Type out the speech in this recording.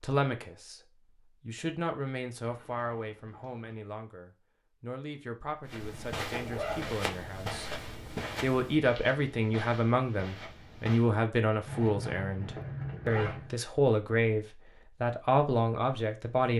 Telemachus, you should not remain so far away from home any longer, nor leave your property with such dangerous people in your house. They will eat up everything you have among them, and you will have been on a fool's errand. This hole a grave, that oblong object the body